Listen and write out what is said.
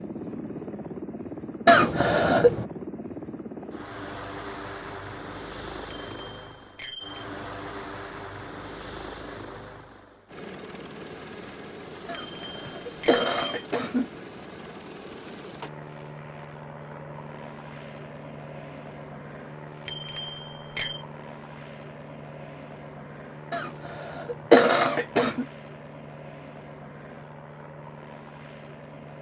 (no speech)